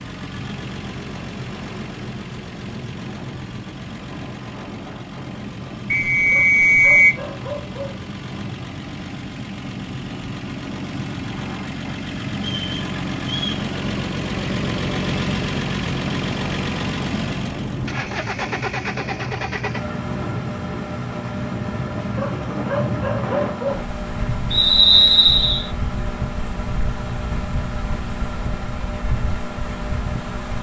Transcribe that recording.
(no speech)